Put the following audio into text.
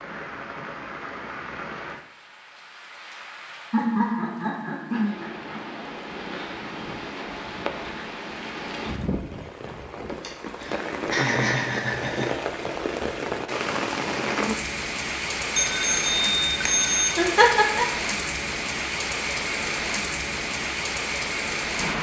(no speech)